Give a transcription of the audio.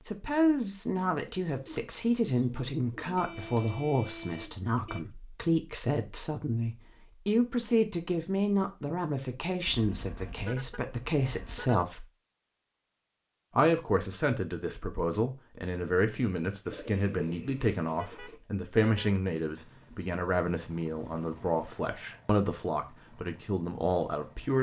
"Suppose, now that you have succeeded in putting the cart before the horse, Mr. Narkom," Cleek said suddenly, "you proceed to give me not the ramifications of the case, but the case itself." I of course assented to this proposal, and in a very few minutes the skin had been neatly taken off, and the famishing natives began a ravenous meal on the raw flesh. One of the flock, but had killed them all out of pure